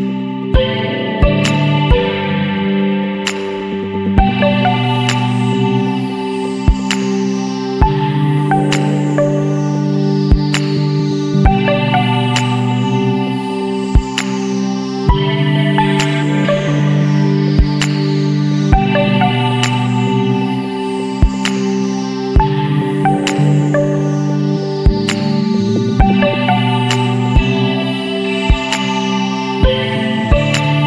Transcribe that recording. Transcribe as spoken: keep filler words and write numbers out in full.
(no speech)